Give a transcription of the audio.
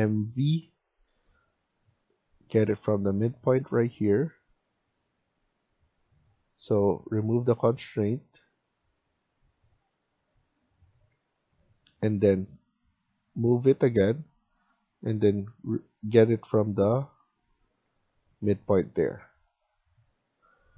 MV, get it from the midpoint right here. So remove the constraint and then move it again and then get it from the midpoint there.